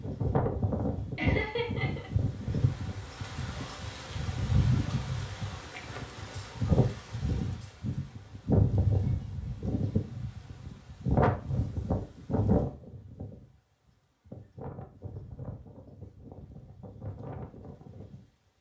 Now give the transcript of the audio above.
(no speech)